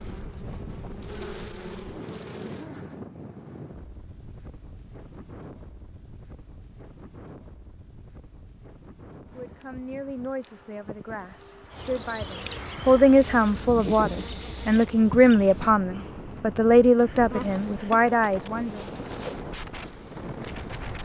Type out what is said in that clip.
Who had come nearly noiselessly over the grass, stood by them, holding his helm full of water, and looking grimly upon them. But the lady looked up at him with wide eyes, wondering.